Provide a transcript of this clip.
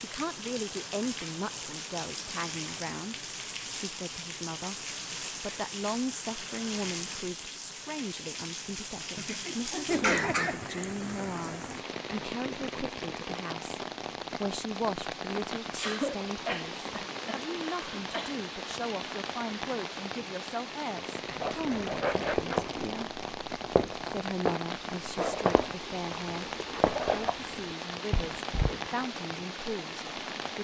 "He can't really do anything much when a girl is tagging around," he said to his mother. But that long-suffering woman proved strangely unsympathetic. Mrs. Green gathered Jean in her arms and carried her quickly to the house, where she washed the little tear-stained face. "Have you nothing to do but show off your fine clothes and give yourself airs? Tell me what happened, dear," said her mother as she stroked the fair hair. They could see rivers, fountains and pools, with